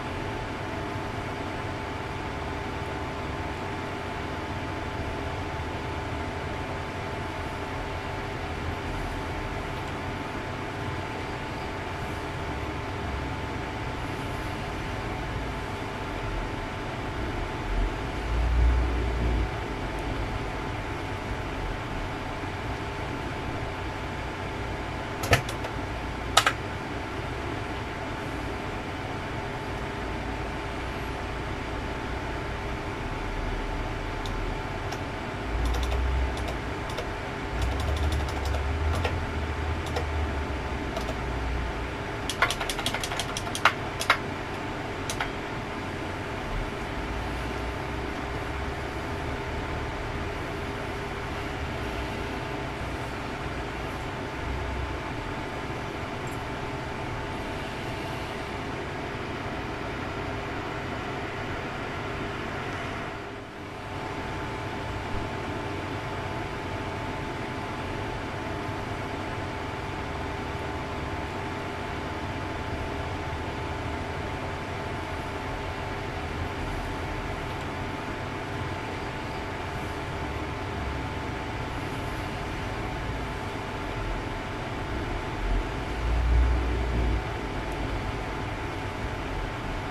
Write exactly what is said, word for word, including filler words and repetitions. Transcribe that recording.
(no speech)